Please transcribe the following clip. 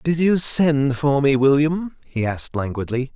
"Did you send for me, William?" he asked languidly.